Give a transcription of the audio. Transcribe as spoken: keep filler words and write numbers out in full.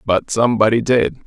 but somebody did.